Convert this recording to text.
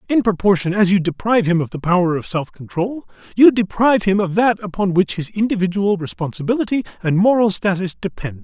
In proportion as you deprive him of the power of self-control, you deprive him of that upon which his individual responsibility and moral status depend.